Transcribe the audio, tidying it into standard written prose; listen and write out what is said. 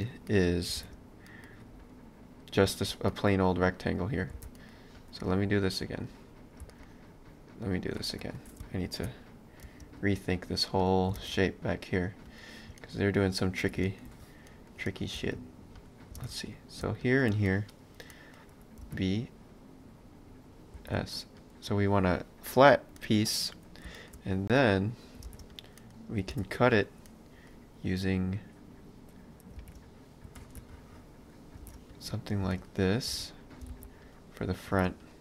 is just a plain old rectangle here. So let me do this again. I need to rethink this whole shape back here because they're doing some tricky shit. Let's see. So here and here, B, S. So we want a flat piece, and then we can cut it using something like this for the front.